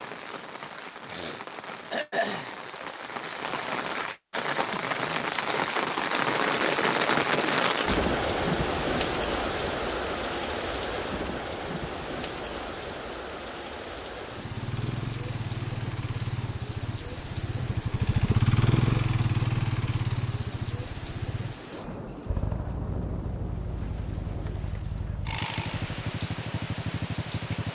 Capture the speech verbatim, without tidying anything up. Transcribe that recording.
(no speech)